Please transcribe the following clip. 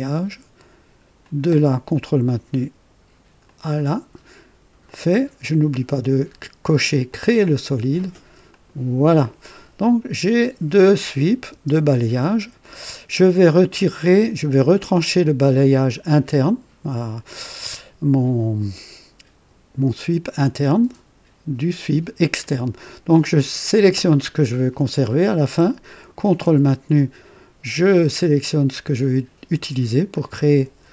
De là, contrôle maintenu à là. Fait, je n'oublie pas de cocher créer le solide. Voilà. Donc j'ai 2 sweeps de balayage. Je vais retrancher le balayage interne, mon sweep interne du sweep externe. Donc je sélectionne ce que je veux conserver à la fin. Contrôle maintenu, je sélectionne ce que je veux utiliser pour créer